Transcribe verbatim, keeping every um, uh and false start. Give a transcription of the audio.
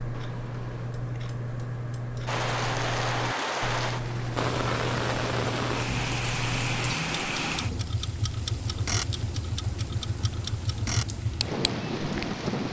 (no speech)